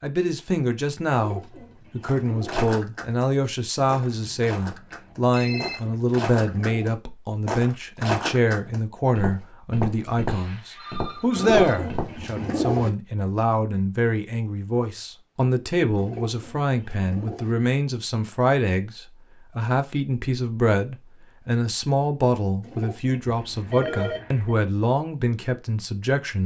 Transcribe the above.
I bit his finger just now." The curtain was pulled, and Alyosha saw his assailant lying on a little bed made up on the bench and the chair in the corner under the icons. "Who's there?" shouted someone in a loud and very angry voice. On the table was a frying pan with the remains of some fried eggs, a half-eaten piece of bread, and a small bottle with a few drops of vodka, who had long been kept in subjection